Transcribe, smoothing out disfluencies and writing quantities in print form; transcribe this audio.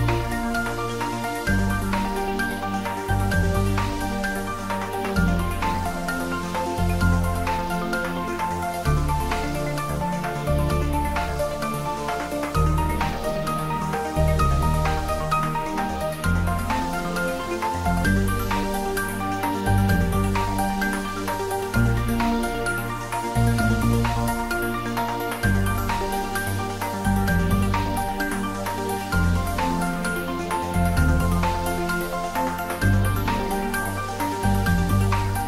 (no speech)